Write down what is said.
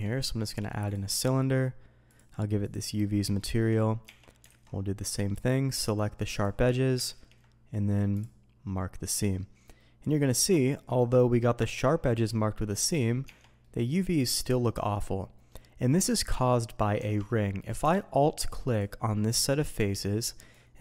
here. So I'm just going to add in a cylinder. I'll give it this UV's material. We'll do the same thing, select the sharp edges, and then mark the seam. And you're going to see, although we got the sharp edges marked with a seam, the UVs still look awful. And this is caused by a ring. If I alt-click on this set of faces